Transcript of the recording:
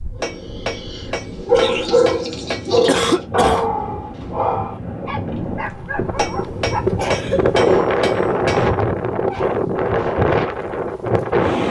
(no speech)